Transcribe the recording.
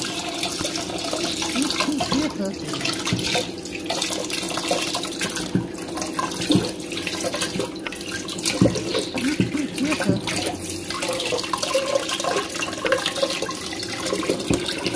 (no speech)